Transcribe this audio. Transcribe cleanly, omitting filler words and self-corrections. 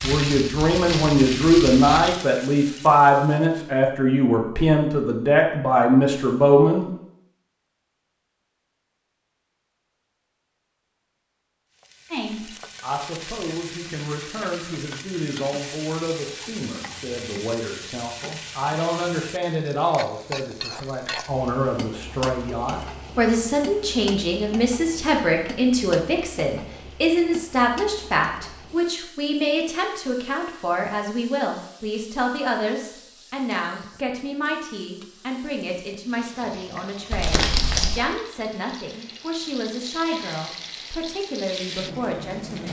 Were you dreaming when you drew the knife at least 5 minutes after you were pinned to the deck by Mr. Bowman? I suppose he can return to his duties on board of the steamer, said the waiter's counsel. I don't understand it at all, said the perplexed owner of the stray yacht. For the sudden changing of Mrs. Tebrick into a vixen is an established fact which we may attempt to account for as we will. Please tell the others. And now get me my tea and bring it into my study on a tray. Janet said nothing, for she was a shy girl, particularly before a gentleman.